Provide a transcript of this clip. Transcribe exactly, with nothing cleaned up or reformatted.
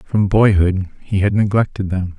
From boyhood, he had neglected them.